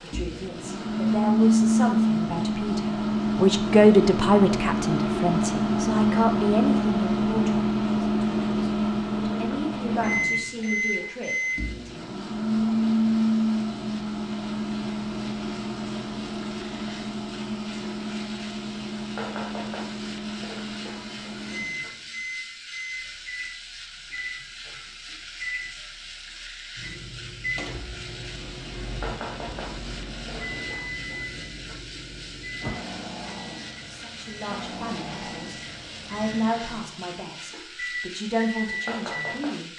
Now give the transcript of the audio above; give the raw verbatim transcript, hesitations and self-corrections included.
The truth is that there was something about Peter which goaded the pirate captain to frenzy. So I can't be anything but water. And if you'd like to see me do a trick, large family, I have now passed my best, but you don't want to change me, do you?